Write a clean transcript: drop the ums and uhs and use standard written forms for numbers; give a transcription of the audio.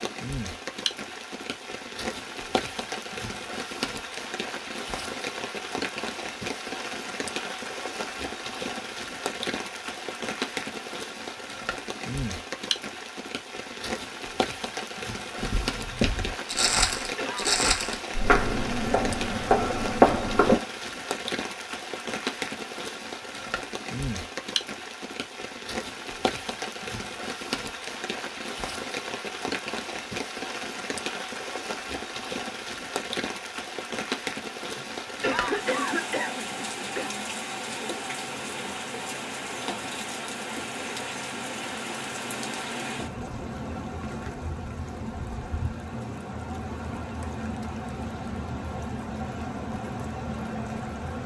(no speech)